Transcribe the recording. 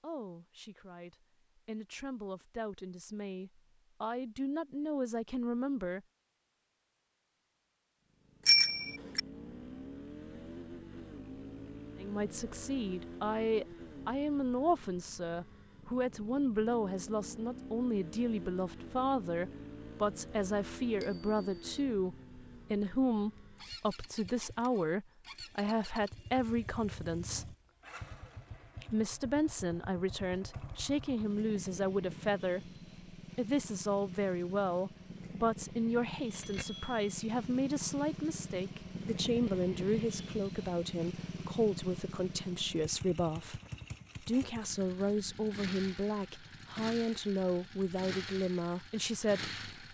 "Oh!" she cried, in a tremble of doubt and dismay, "I do not know as I can remember." "Might succeed. I am an orphan, sir, who at one blow has lost not only a dearly beloved father, but, as I fear, a brother too, in whom, up to this hour, I have had every confidence." "Mr. Benson," I returned, shaking him loose as I would a feather, "this is all very well, but in your haste and surprise you have made a slight mistake." The Chamberlain drew his cloak about him, cold with a contemptuous rebuff. Doncastle rose over him black, high and low, without a glimmer, and she said,